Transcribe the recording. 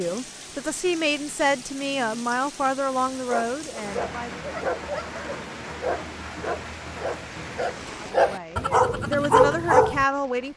you that the Sea Maiden said to me a mile farther along the road, and there was another herd of cattle waiting